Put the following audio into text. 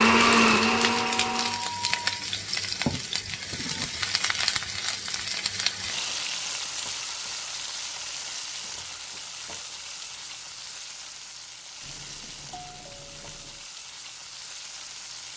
(no speech)